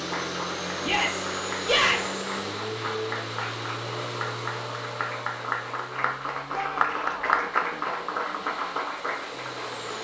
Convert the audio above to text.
Yes! Yes!